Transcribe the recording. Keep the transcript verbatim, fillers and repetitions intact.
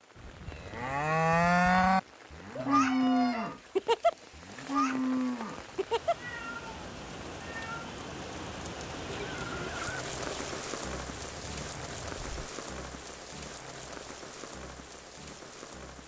(no speech)